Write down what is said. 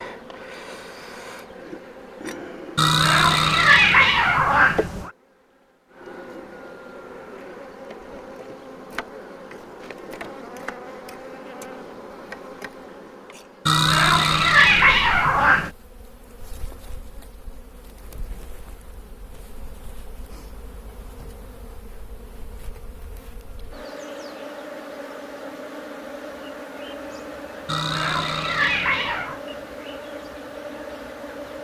(no speech)